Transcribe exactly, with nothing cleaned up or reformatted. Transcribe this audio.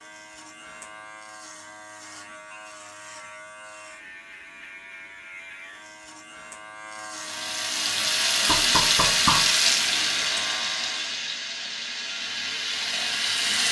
(no speech)